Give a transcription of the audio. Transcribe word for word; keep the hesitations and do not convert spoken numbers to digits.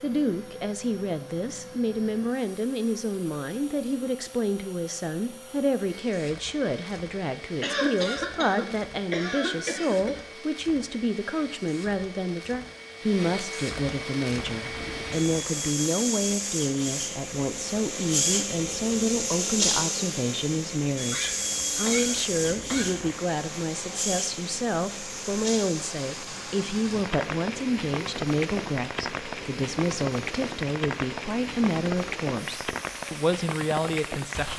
The Duke, as he read this, made a memorandum in his own mind that he would explain to his son that every carriage should have a drag to its wheels, but that an ambitious soul would choose to be the coachman rather than the driver. He must get rid of the Major, and there could be no way of doing this at once so easy and so little open to observation as marriage. I am sure you will be glad of my success yourself, for my own sake. If you were but once engaged to Mabel Grex, the dismissal of Tifto would be quite a matter of course. It was in reality a concession